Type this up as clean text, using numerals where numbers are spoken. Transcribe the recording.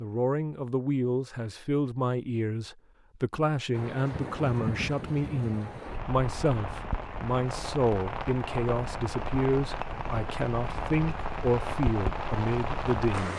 The roaring of the wheels has filled my ears. The clashing and the clamor shut me in. Myself, my soul in chaos disappears. I cannot think or feel amid the din.